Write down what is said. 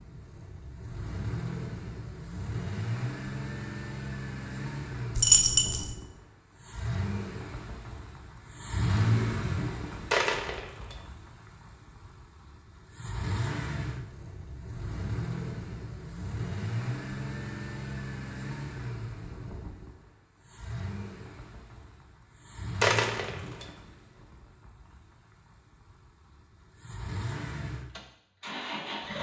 (no speech)